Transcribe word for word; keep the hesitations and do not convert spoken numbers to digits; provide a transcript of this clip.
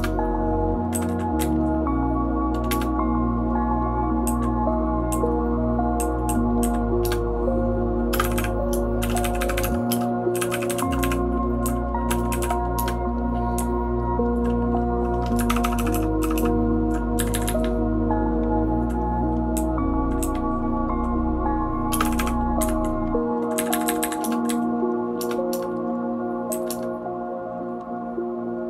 (no speech)